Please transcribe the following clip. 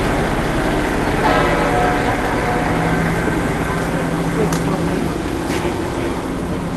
(no speech)